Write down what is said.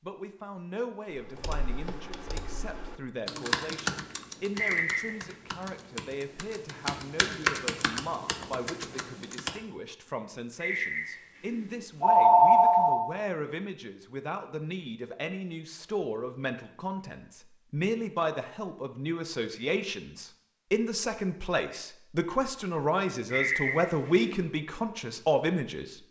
But we found no way of defining images except through their causation. In their intrinsic character, they appeared to have no universal mark by which they could be distinguished from sensations. In this way, we become aware of images without the need of any new store of mental contents, merely by the help of new associations. In the second place, the question arises as to whether we can be conscious of images.